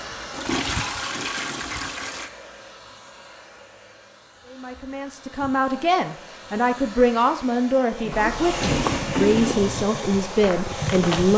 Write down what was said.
My commands to come out again, and I could bring Ozma and Dorothy back with me. Raise himself in his bed and